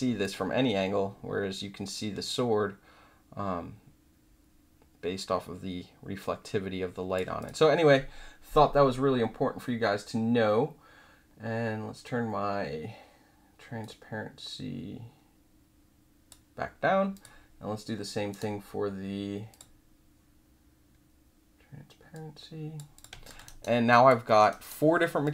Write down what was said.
see this from any angle, whereas you can see the sword based off of the reflectivity of the light on it. So anyway, thought that was really important for you guys to know. And let's turn my transparency back down, and let's do the same thing for the transparency. And now I've got 4 different